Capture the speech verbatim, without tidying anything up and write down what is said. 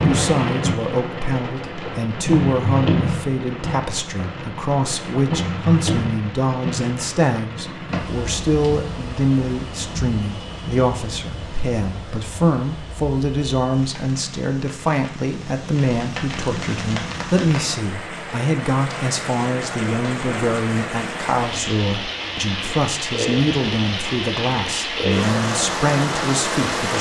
Two sides were oak-paneled, and two were hung with faded tapestry, across which huntsmen and dogs and stags were still dimly streaming. The officer, pale but firm, folded his arms and stared defiantly at the man who tortured him. Let me see. I had got as far as the young Bavarian at Karlsruhe. Jim thrust his needle gun through the glass, and then sprang to his feet with a